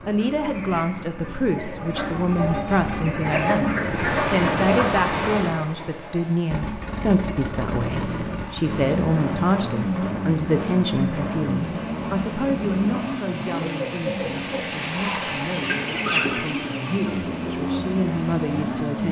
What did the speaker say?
Anita had glanced at the proofs which the woman had thrust into her hands, then staggered back to a lounge that stood near. "Don't speak that way," she said, almost harshly, under the tension of her feelings. "I suppose you are not so young and innocent as not to know that the Scrap case of you, which she and her mother used to attend